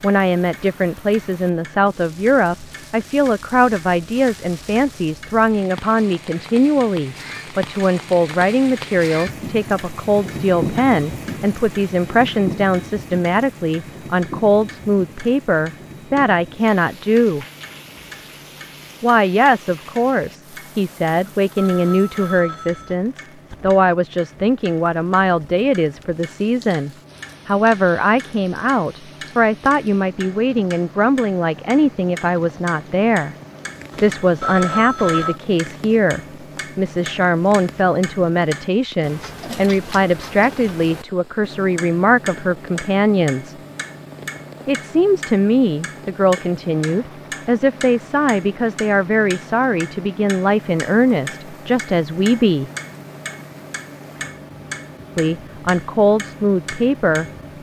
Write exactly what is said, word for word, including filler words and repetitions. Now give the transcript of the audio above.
When I am at different places in the south of Europe, I feel a crowd of ideas and fancies thronging upon me continually. But to unfold writing materials, take up a cold steel pen, and put these impressions down systematically on cold, smooth paper, that I cannot do. "Why, yes, of course," he said, wakening anew to her existence, "though I was just thinking what a mild day it is for the season. However, I came out, for I thought you might be waiting and grumbling like anything if I was not there." This was unhappily the case here. Missus Charmon fell into a meditation, and replied abstractedly to a cursory remark of her companion's. "It seems to me," the girl continued, "as if they sigh because they are very sorry to begin life in earnest, just as we be." On cold, smooth paper,